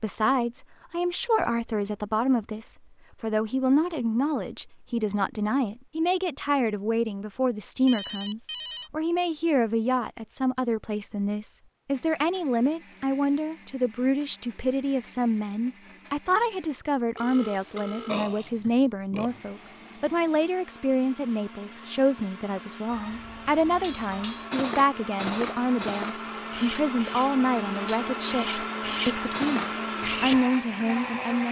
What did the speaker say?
Besides, I am sure Arthur is at the bottom of this, for though he will not acknowledge, he does not deny it. He may get tired of waiting before the steamer comes, or he may hear of a yacht at some other place than this. Is there any limit, I wonder, to the brutish stupidity of some men? I thought I had discovered Armadale's limit when I was his neighbor in Norfolk, but my later experience at Naples shows me that I was wrong. At another time, he was back again with Armadale, imprisoned all night on the wrecked ship, with between us, unknown to him and unknown